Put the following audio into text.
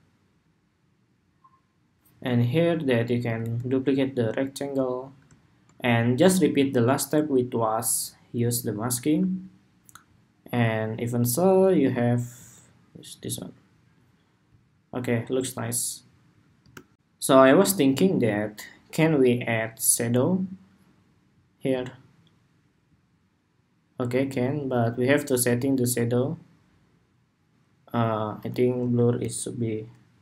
And here that you can duplicate the rectangle and just repeat the last step, which was use the masking. And even so, you have this one. Okay, looks nice. So I was thinking that can we add shadow here? Okay, can, but we have to setting the shadow. I think blur it should be